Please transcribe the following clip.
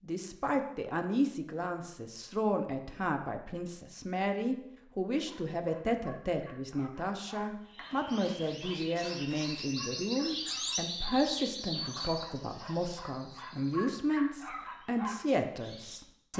Despite the uneasy glances thrown at her by Princess Mary, who wished to have a tête-à-tête with Natasha, Mademoiselle Bourienne remained in the room and persistently talked about Moscow's amusements and theaters.